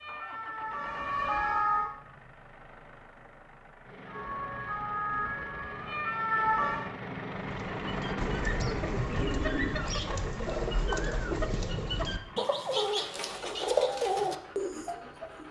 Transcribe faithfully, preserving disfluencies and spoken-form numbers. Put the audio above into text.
(no speech)